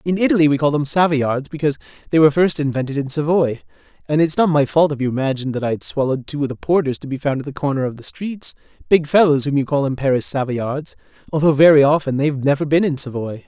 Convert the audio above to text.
In Italy, we call them Savoyards because they were first invented in Savoy. And it's not my fault if you imagined that I'd swallowed 2 of the porters to be found at the corner of the streets. Big fellows whom you call in Paris Savoyards, although very often they've never been in Savoy.